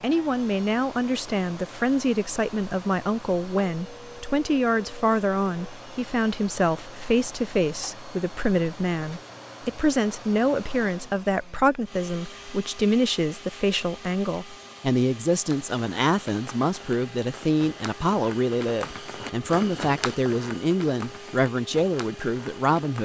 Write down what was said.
Anyone may now understand the frenzied excitement of my uncle when, 20 yards farther on, he found himself face to face with a primitive man. It presents no appearance of that prognathism which diminishes the facial angle. And the existence of an Athens must prove that Athene and Apollo really lived. And from the fact that there is in England, Reverend Shaler would prove that Robin Hood